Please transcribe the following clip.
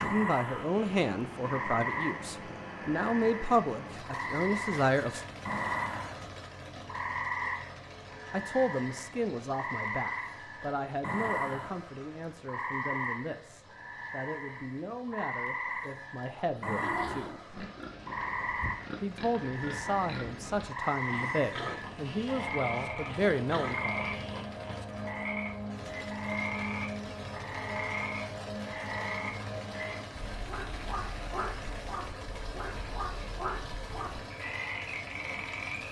hidden by her own hand for her private use, now made public at the earnest desire of... I told them the skin was off my back, but I had no other comforting answer from them than this, that it would be no matter if my head were too. He told me he saw him such a time in the bay, and he was well, but very melancholy.